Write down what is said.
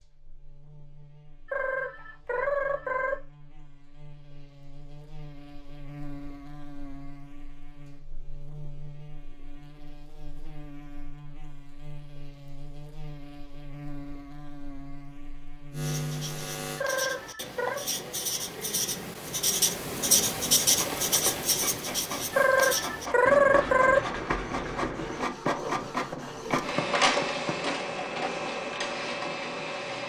(no speech)